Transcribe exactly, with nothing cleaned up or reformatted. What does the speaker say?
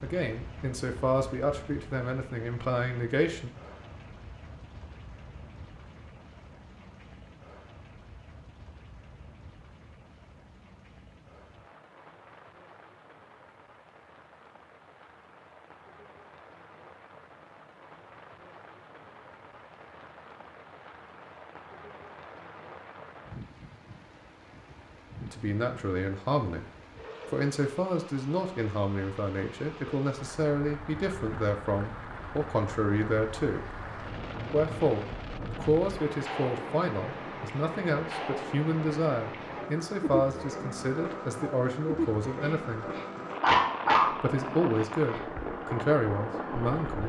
Again, insofar as we attribute to them anything implying negation, to be naturally in harmony. For insofar as it is not in harmony with our nature, it will necessarily be different therefrom, or contrary thereto. Wherefore, the cause which is called final is nothing else but human desire, insofar as it is considered as the original cause of anything, but is always good, contrariwise melancholy.